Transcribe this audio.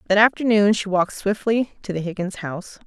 That afternoon, she walked swiftly to the Higgins house,